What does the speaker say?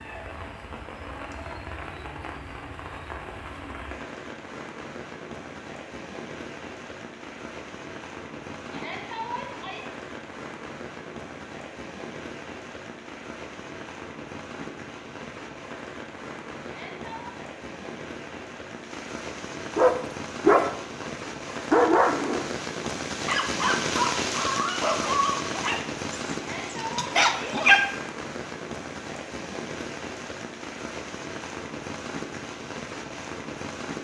(no speech)